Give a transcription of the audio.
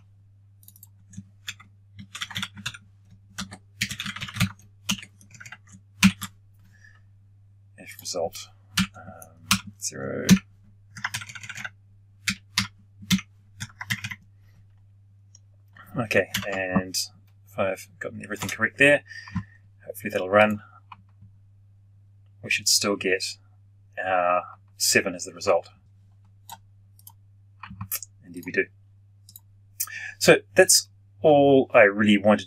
If result 0. Okay, and if I've gotten everything correct there, hopefully that'll run. We should still get our 7 as the result. Indeed we do. So that's all I really wanted